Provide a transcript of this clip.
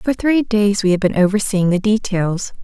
For 3 days we had been overseeing the details.